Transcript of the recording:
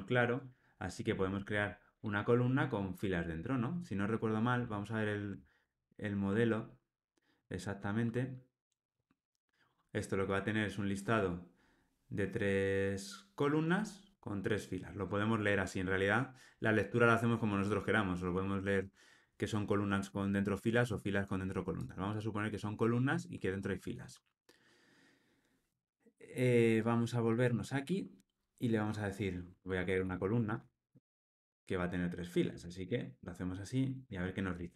claro, así que podemos crear una columna con filas dentro, ¿no? Si no recuerdo mal, vamos a ver el modelo exactamente. Esto lo que va a tener es un listado de 3 columnas con 3 filas. Lo podemos leer así. En realidad, la lectura la hacemos como nosotros queramos. Lo podemos leer que son columnas con dentro filas o filas con dentro columnas. Vamos a suponer que son columnas y que dentro hay filas. Vamos a volvernos aquí y le vamos a decir, voy a crear una columna que va a tener 3 filas. Así que lo hacemos así y a ver qué nos dice.